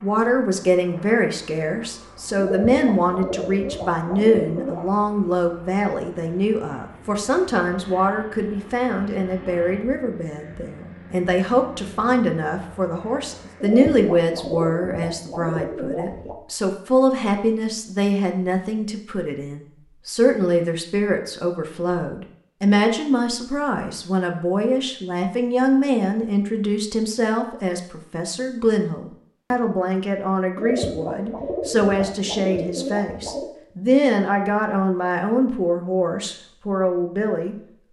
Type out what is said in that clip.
Water was getting very scarce, so the men wanted to reach by noon a long, low valley they knew of, for sometimes water could be found in a buried riverbed there, and they hoped to find enough for the horses. The newlyweds were, as the bride put it, so full of happiness they had nothing to put it in. Certainly their spirits overflowed. Imagine my surprise when a boyish, laughing young man introduced himself as Professor Glenholm. Saddle blanket on a greasewood so as to shade his face. Then I got on my own poor horse, poor old Billy,